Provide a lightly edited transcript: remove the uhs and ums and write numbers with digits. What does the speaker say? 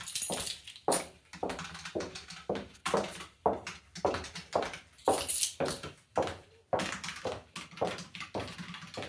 (no speech)